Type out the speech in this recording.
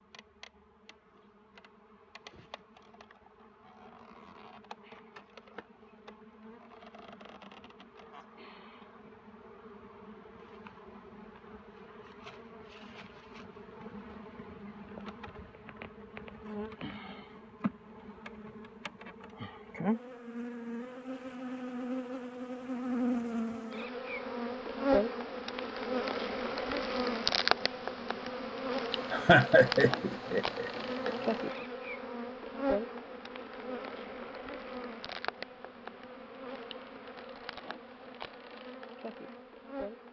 Okay.